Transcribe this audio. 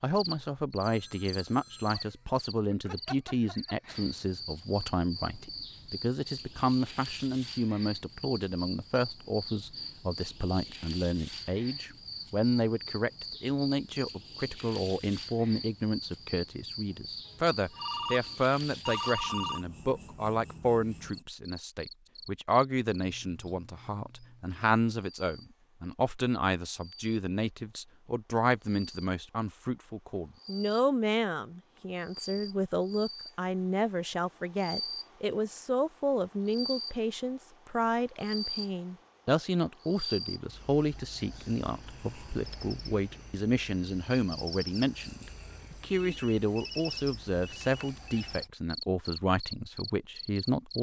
I hold myself obliged to give as much light as possible into the beauties and excellences of what I am writing, because it has become the fashion and humour most applauded among the first authors of this polite and learned age, when they would correct the ill nature of critical or inform the ignorance of courteous readers. Further, they affirm that digressions in a book are like foreign troops in a state, which argue the nation to want a heart and hands of its own, and often either subdue the natives or drive them into the most unfruitful corners. "No, ma'am," he answered, with a look I never shall forget. It was so full of mingled patience, pride, and pain. Does he not also leave us wholly to seek in the art of political wagering? These omissions in Homer already mentioned. The curious reader will also observe several defects in that author's writings for which he is not